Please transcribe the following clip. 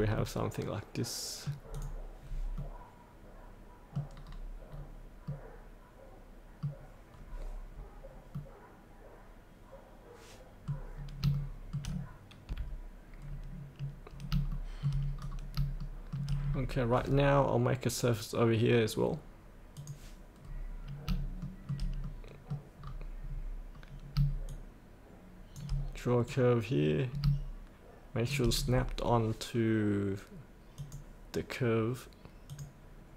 We have something like this. Okay, right now I'll make a surface over here as well. Draw a curve here. Make sure it's snapped onto the curve.